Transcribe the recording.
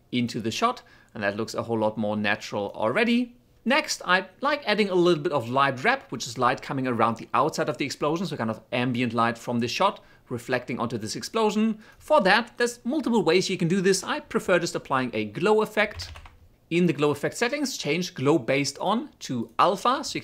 into the shot, and that looks a whole lot more natural already. Next, I like adding a little bit of light wrap, which is light coming around the outside of the explosion, so kind of ambient light from the shot reflecting onto this explosion. For that, there's multiple ways you can do this. I prefer just applying a glow effect. In the glow effect settings, change glow based on to alpha, so you